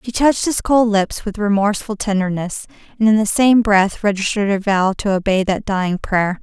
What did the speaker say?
He touched his cold lips with remorseful tenderness, and in the same breath registered a vow to obey that dying prayer.